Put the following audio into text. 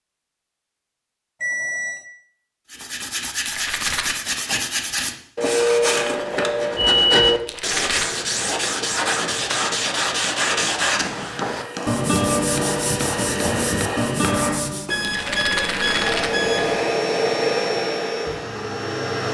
(no speech)